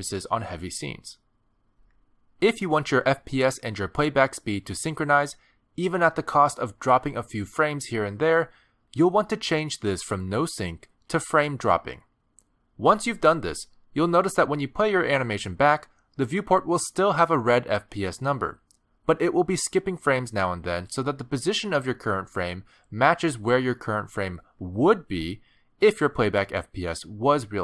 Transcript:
on heavy scenes. If you want your FPS and your playback speed to synchronize, even at the cost of dropping a few frames here and there, you'll want to change this from no sync to frame dropping. Once you've done this, you'll notice that when you play your animation back, the viewport will still have a red FPS number, but it will be skipping frames now and then so that the position of your current frame matches where your current frame would be if your playback FPS was real